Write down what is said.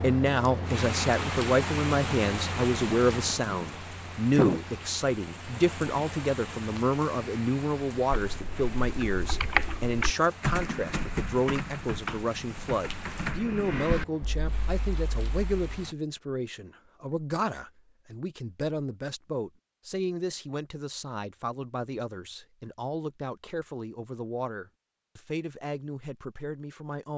And now, as I sat with the rifle in my hands, I was aware of a sound. New, exciting, different altogether from the murmur of innumerable waters that filled my ears, and in sharp contrast with the droning echoes of the rushing flood. "Do you know, Melick, old chap, I think that's a regular piece of inspiration. A regatta, and we can bet on the best boat." Saying this, he went to the side, followed by the others, and all looked out carefully over the water. The fate of Agnew had prepared me for my own.